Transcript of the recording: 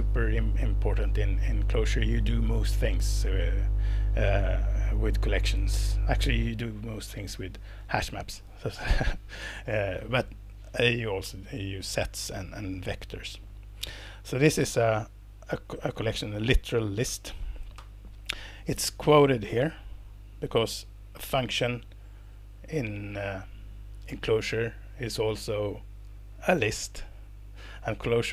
very important in Clojure. You do most things with collections. Actually, you do most things with hash maps, but you also use sets and vectors. So this is a collection, a literal list. It's quoted here because a function in Clojure is also a list, and Clojure